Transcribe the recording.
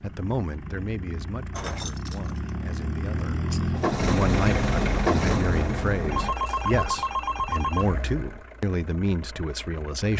At the moment, there may be as much pressure in one as in the other. One might have a Wagnerian phrase, yes, and more too, merely the means to its realization.